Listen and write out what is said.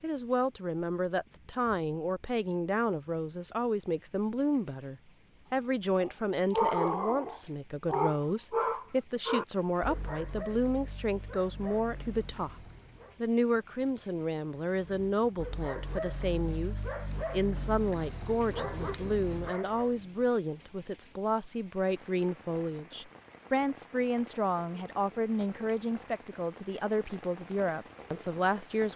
It is well to remember that the tying or pegging down of roses always makes them bloom better. Every joint from end to end wants to make a good rose. If the shoots are more upright, the blooming strength goes more to the top. The newer crimson rambler is a noble plant for the same use, in sunlight gorgeous in bloom and always brilliant with its glossy bright green foliage. France Free and Strong had offered an encouraging spectacle to the other peoples of Europe. Of last year's